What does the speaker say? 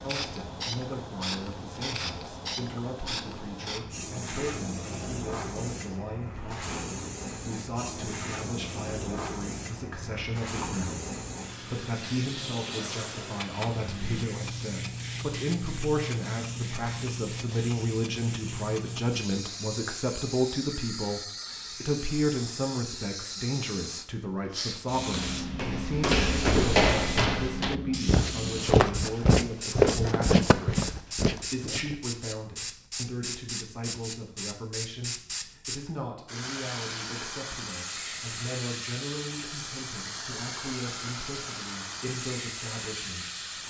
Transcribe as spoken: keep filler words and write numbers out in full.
Healthcare, another partner of the same house, interrupted the preacher and told him that he was one of the lying prophets who sought to establish by adultery the succession of the crown, but that he himself would justify all that Pedro had said. But in proportion as the practice of submitting religion to private judgment was acceptable to the people, it appeared in some respects dangerous to the rights of sovereigns. It seemed that the implicit obedience on which the authority of the civil magistrate is chiefly founded, rendered to the disciples of the Reformation, it is not in reality acceptable, as men are generally contented to acquiesce implicitly in those establishments,